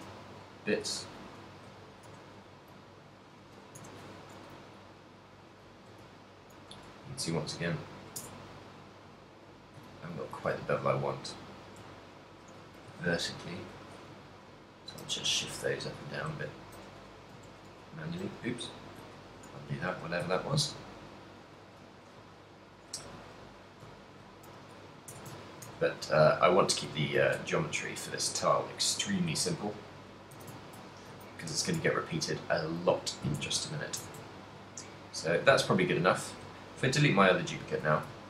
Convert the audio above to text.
bits. You can see once again, I haven't got quite the bevel I want vertically, so I'll just shift those up and down a bit manually. Oops, I'll do that, whatever that was. But I want to keep the geometry for this tile extremely simple, because it's going to get repeated a lot in just a minute. So that's probably good enough. If I delete my other duplicate now,